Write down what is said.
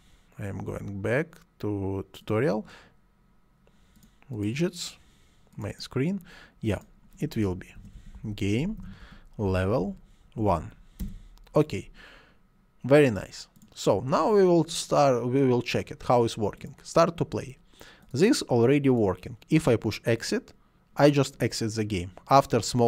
I am going back to tutorial, widgets, main screen. Yeah, it will be game level 1. Okay, very nice. So now we will check it, how it's working. Start to play. This already working. If I push exit, I just exit the game. After small